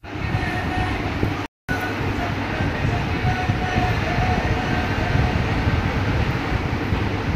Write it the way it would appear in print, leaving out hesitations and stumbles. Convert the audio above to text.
(no speech)